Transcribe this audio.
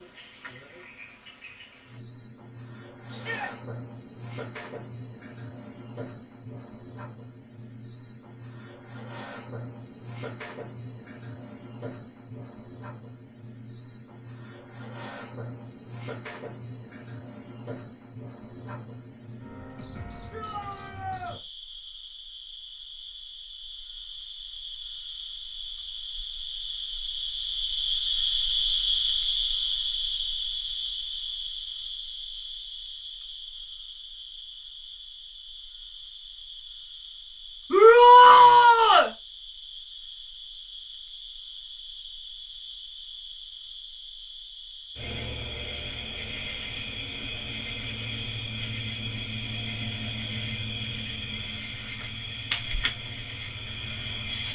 (no speech)